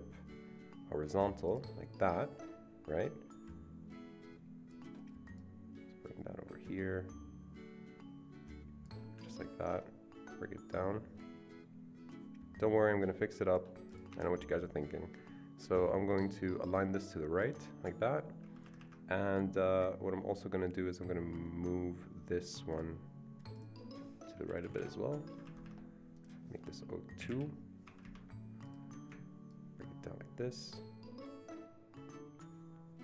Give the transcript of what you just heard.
horizontal like that, right? Let's bring that over here, just like that. Bring it down. Don't worry, I'm going to fix it up. I know what you guys are thinking. So I'm going to align this to the right like that. And what I'm also going to do is I'm going to move this one to the right a bit as well. Make this O2. Bring it down like this.